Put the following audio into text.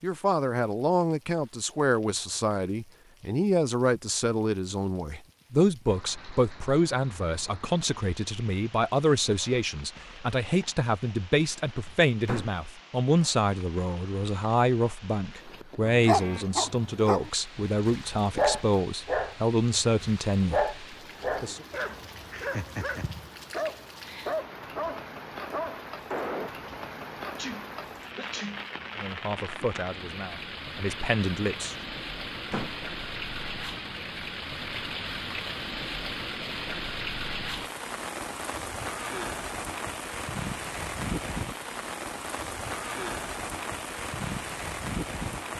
Your father had a long account to square with society, and he has a right to settle it his own way. Those books, both prose and verse, are consecrated to me by other associations, and I hate to have them debased and profaned in his mouth. On one side of the road rose a high, rough bank, where hazels and stunted oaks, with their roots half exposed, held uncertain tenure. Half a foot out of his mouth, and his pendant lips.